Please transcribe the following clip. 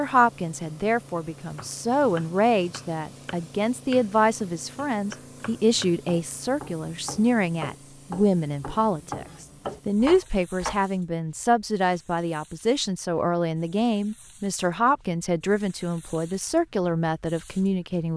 Hopkins had therefore become so enraged that, against the advice of his friends, he issued a circular sneering at women in politics. The newspapers having been subsidized by the opposition so early in the game, Mr. Hopkins had driven to employ the circular method of communicating